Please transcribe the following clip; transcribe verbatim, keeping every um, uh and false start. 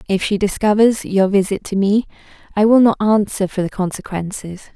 If she discovers your visit to me, I will not answer for the consequences.